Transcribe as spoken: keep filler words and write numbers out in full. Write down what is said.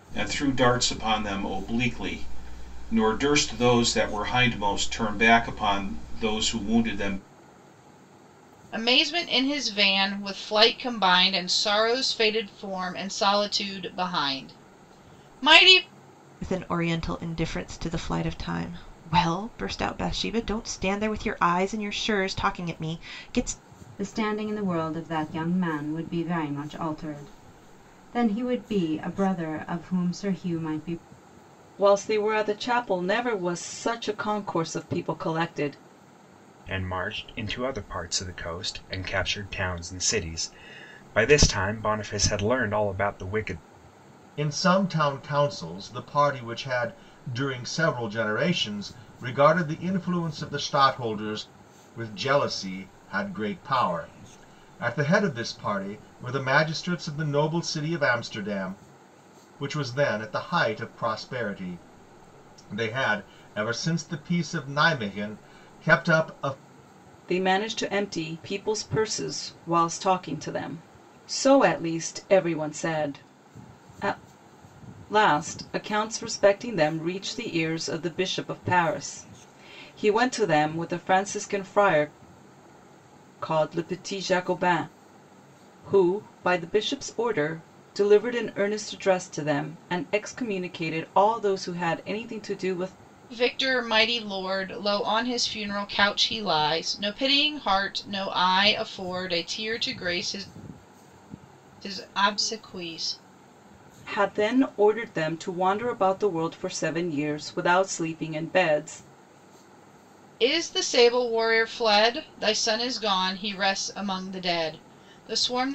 and threw darts upon them obliquely, nor durst those that were hindmost turn back upon those who wounded them. Amazement in his van with flight combined, and sorrow's faded form and solitude behind. Mighty... With an oriental indifference to the flight of time. Well, burst out Bathsheba, don't stand there with your eyes and your shures talking at me. Get... The standing in the world of that young man would be very much altered. Then he would be a brother of whom Sir Hugh might be. Whilst they were at the chapel, never was such a concourse of people collected. And marched into other parts of the coast, and captured towns and cities. By this time Boniface had learned all about the wicked. In some town councils, the party which had, during several generations, regarded the influence of the stadtholders with jealousy had great power. At the head of this party were the magistrates of the noble city of Amsterdam, which was then at the height of prosperity. They had, ever since the peace of Nijmegen, kept up a... They managed to empty people's purses whilst talking to them. So at least everyone said. At last, accounts respecting them reached the ears of the Bishop of Paris. He went to them with a Franciscan friar called Le Petit Jacobin, who, by the bishop's order, delivered an earnest address to them, and excommunicated all those who had anything to do with Victor, mighty lord, lo on his funeral couch he lies, no pitying heart, no eye afford a tear to grace his, his obsequies. Had then ordered them to wander about the world for seven years, without sleeping in beds. Is the sable warrior fled? Thy son is gone, he rests among the dead. The swarm